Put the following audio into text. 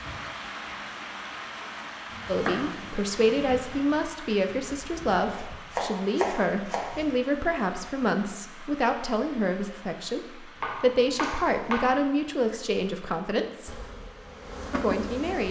Toby, persuaded as he must be of your sister's love, should leave her, and leave her perhaps for months, without telling her of his affection, that they should part without a mutual exchange of confidence. We're going to be married.